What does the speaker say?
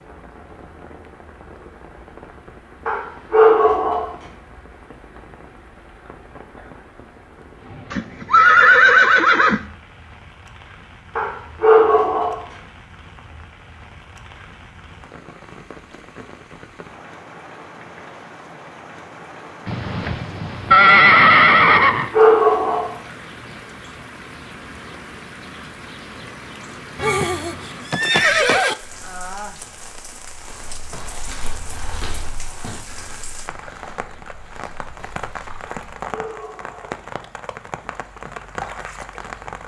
(no speech)